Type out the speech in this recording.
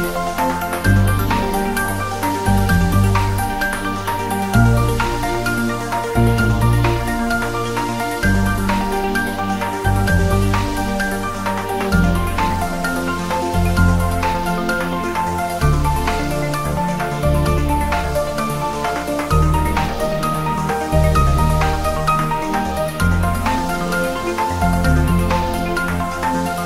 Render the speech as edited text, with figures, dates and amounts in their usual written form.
(no speech)